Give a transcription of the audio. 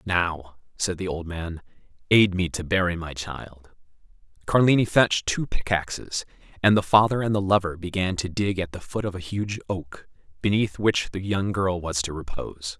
"Now," said the old man, "aid me to bury my child." Carlini fetched 2 pickaxes, and the father and the lover began to dig at the foot of a huge oak, beneath which the young girl was to repose.